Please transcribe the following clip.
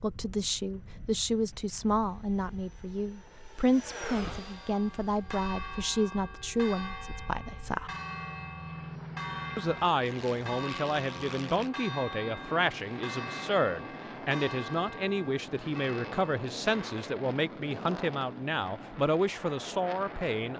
Look to the shoe is too small and not made for you. Prince, prince, again for thy bride, for she is not the true one that sits by thy side. That I am going home until I have given Don Quixote a thrashing is absurd, and it is not any wish that he may recover his senses that will make me hunt him out now, but a wish for the sore pain